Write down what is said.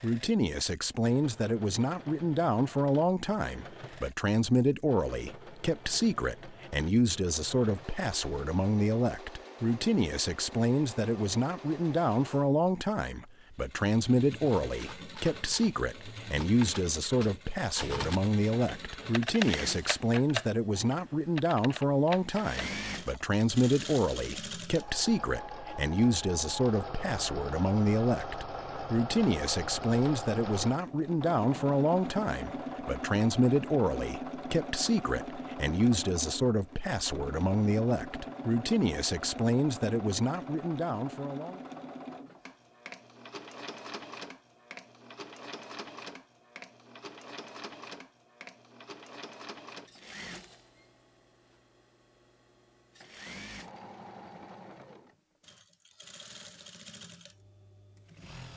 Rutinius explains that it was not written down for a long time, but transmitted orally, kept secret, and used as a sort of password among the elect. Rutinius explains that it was not written down for a long time, but transmitted orally, kept secret, and used as a sort of password among the elect. Rutinius explains that it was not written down for a long time, but transmitted orally, kept secret, and used as a sort of password among the elect. Rutinius explains that it was not written down for a long time, but transmitted orally, kept secret, and used as a sort of password among the elect. Rutinius explains that it was not written down for a long time.